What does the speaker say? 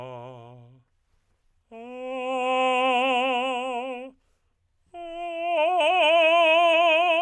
(no speech)